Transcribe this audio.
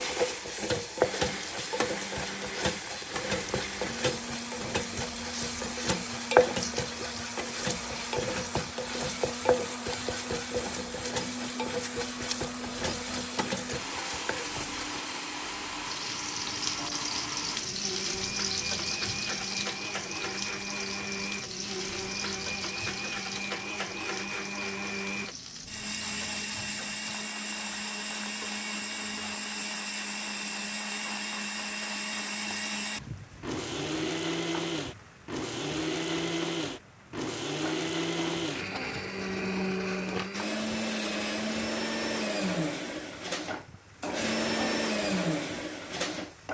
(no speech)